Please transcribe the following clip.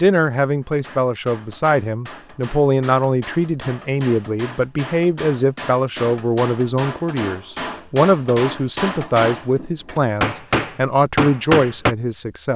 dinner, having placed Balashov beside him, Napoleon not only treated him amiably, but behaved as if Balashov were one of his own courtiers, one of those who sympathized with his plans and ought to rejoice at his success.